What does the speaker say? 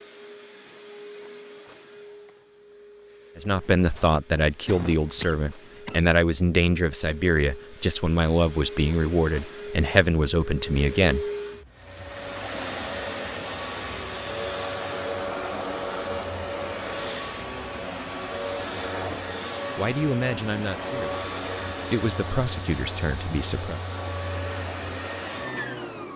It has not been the thought that I'd killed the old servant, and that I was in danger of Siberia just when my love was being rewarded, and heaven was open to me again. Why do you imagine I'm not serious? It was the prosecutor's turn to be surprised.